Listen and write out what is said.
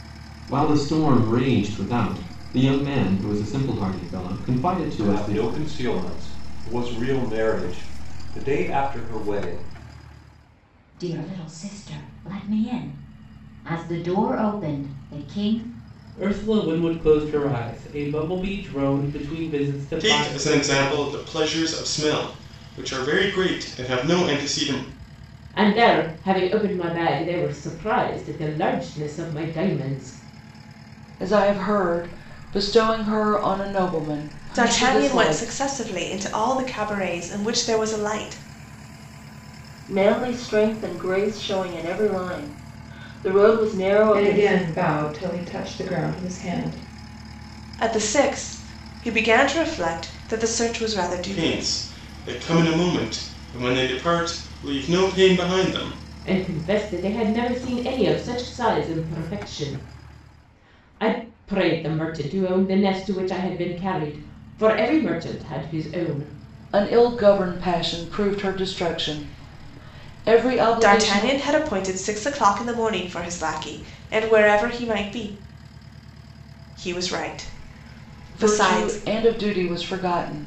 While the storm raged without, the young man, who was a simple-hearted fellow, confided to us no concealments. It was real marriage. The day after her wedding. Dear little sister, let me in. As the door opened, the king... Ursula Winwood closed her eyes. A bumblebee droned between visits to... Take as an example the pleasures of smell, which are very great and have no antecedent. And there, having opened my bag, they were surprised at the largeness of my diamonds. As I have heard, bestowing her on a nobleman. D'Artagnan went successively into all the cabarets in which there was a light. Manly strength and grace showing in every line. The road was narrow and again bowed till he touched the ground with his hand. At the 6th, he began to reflect that the search was rather dubious. They come in a moment, and when they depart, leave no pain behind them. And confessed that they had never seen any of such size and perfection. I prayed the merchant who owned the nest to which I had been carried, for every merchant had his own. An ill-governed passion proved her destruction. Every obligation... D'Artagnan had appointed 6 o'clock in the morning for his lackey, and wherever he might be. He was right. Besides, and of duty was forgotten.